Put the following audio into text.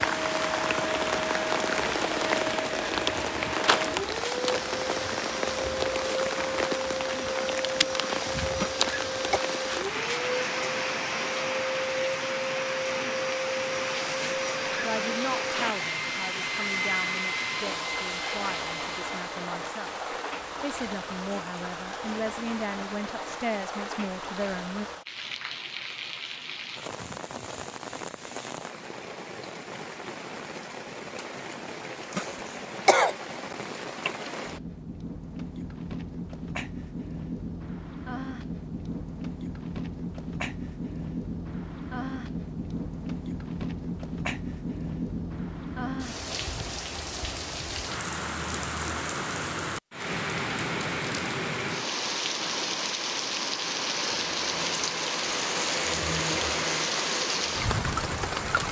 I did not tell them I was coming down the next day to inquire into this matter myself. They said nothing more, however, and Leslie and Danny went upstairs once more to their own room.